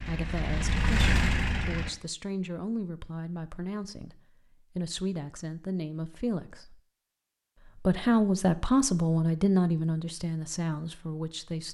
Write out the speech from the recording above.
Agatha asked a question, to which the stranger only replied by pronouncing, in a sweet accent, the name of Felix. But how was that possible when I did not even understand the sounds for which they